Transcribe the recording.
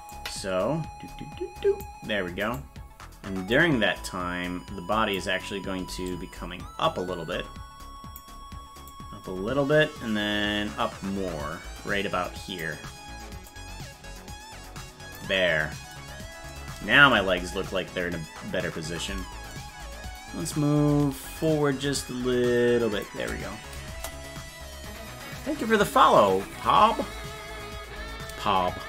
So, there we go. And during that time, the body is actually going to be coming up a little bit. Up a little bit, and then up more, right about here. There. Now my legs look like they're in a better position. Let's move forward just a little bit. There we go. Thank you for the follow, Pob.